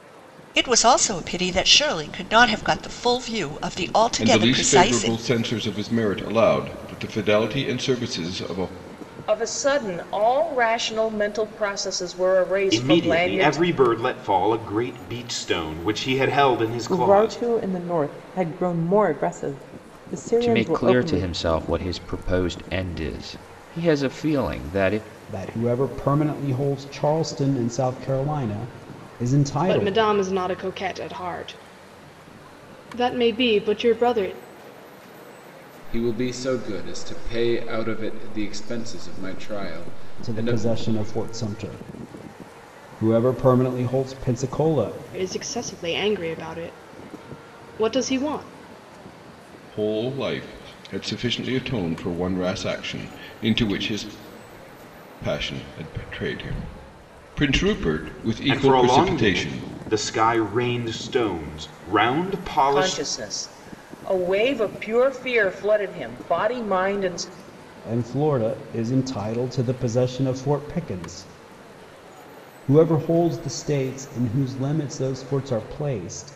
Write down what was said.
It was also a pity that Shirley could not have got the full view of the altogether precise... And the least favorable censors of his merit allowed that the fidelity and services of a... Of a sudden, all rational mental processes were erased from Lanyard's... Immediately, every bird let fall a great beach stone, which he had held in his claws. Urartu in the north had grown more aggressive. The Syrians to make clear to himself what his proposed end is, he has a feeling that if... That whoever permanently holds Charleston in South Carolina is entitled... But Madame is not a coquette at heart. That may be, but your brother... He will be so good as to pay out of it the expenses of my trial. To the possession of Fort Sumter. Whoever permanently holds Pensacola... is excessively angry about it. What does he want? Whole life had sufficiently atoned for one rash action, into which his passion had betrayed him. Prince Rupert, with equal precipitation... the sky rained stones, round, polished... Consciousness. A wave of pure fear flooded him, body, mind, and... And Florida is entitled to the possession of Fort Pickens. Whoever holds the states in whose limits those forts are placed